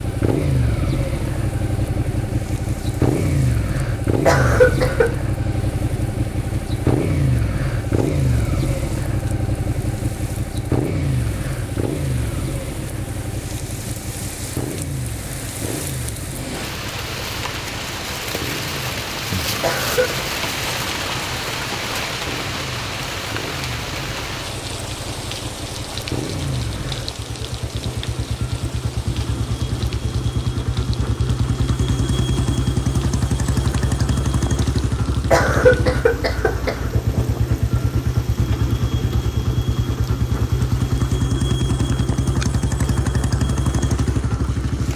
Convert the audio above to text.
(no speech)